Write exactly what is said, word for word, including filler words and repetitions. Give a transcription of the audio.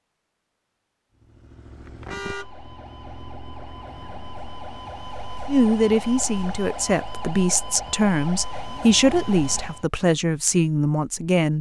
Knew that if he seemed to accept the beast's terms, he should at least have the pleasure of seeing them once again.